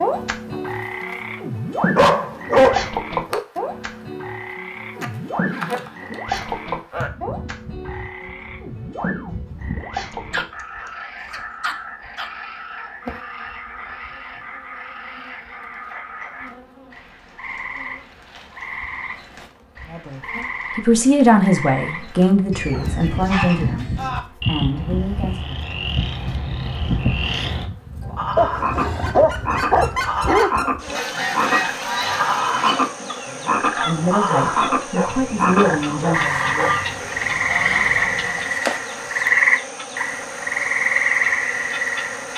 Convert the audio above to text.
He proceeded on his way, gained the trees, and plunged into them, and leaning against them. In middle height, he quite easily and gentle.